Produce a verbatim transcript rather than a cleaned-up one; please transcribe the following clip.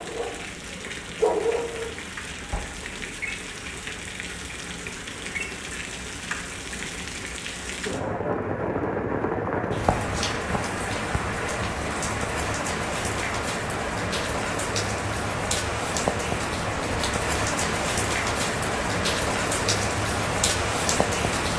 (no speech)